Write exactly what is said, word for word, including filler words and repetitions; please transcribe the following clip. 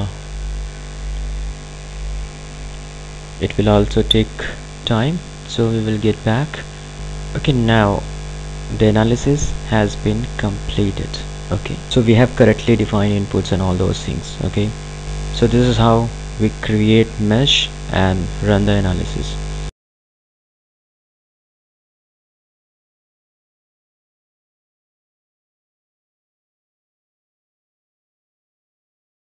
it will also take time, so we will get back. Okay, now the analysis has been completed. Okay, so we have correctly defined inputs and all those things. Okay, so this is how we create mesh and run the analysis.